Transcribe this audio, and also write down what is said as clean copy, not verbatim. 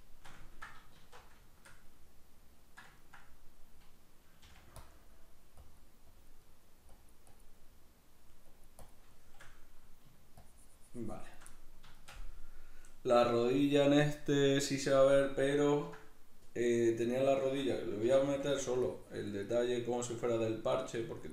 Vale. La rodilla en este sí se va a ver, pero tenía la rodilla, le voy a meter solo el detalle como si fuera del parche, porque